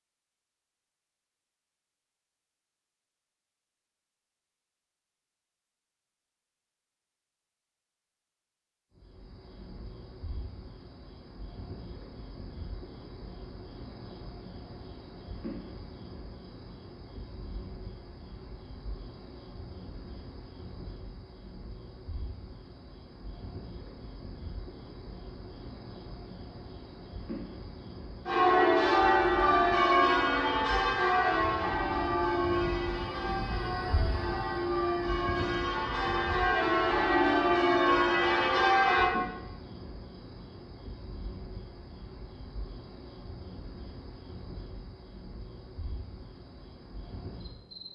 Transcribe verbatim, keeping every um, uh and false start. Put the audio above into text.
(no speech)